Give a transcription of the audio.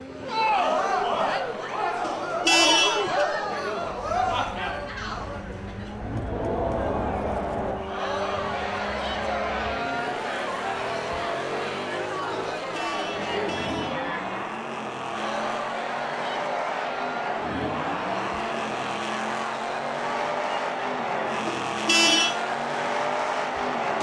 (no speech)